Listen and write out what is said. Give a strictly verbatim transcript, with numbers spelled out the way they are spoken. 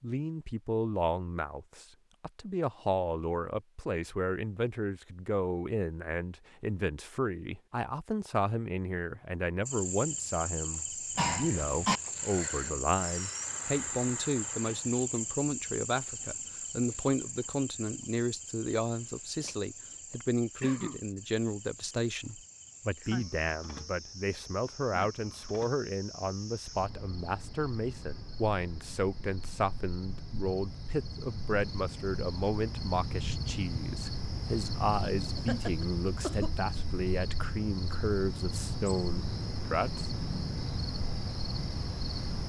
Lean people, long mouths ought to be a hall or a place where inventors could go in and invent free. I often saw him in here, and I never once saw him, you know, over the line. Cape Bon too, the most northern promontory of Africa, and the point of the continent nearest to the islands of Sicily, had been included in the general devastation. But be damned, but they smelt her out and swore her in on the spot a master mason. Wine soaked and softened, rolled pith of bread mustard, a moment mawkish cheese. His eyes beating looked steadfastly at cream curves of stone. Rats?